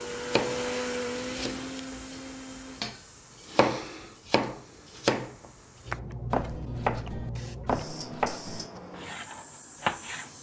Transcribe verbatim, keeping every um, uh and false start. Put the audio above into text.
(no speech)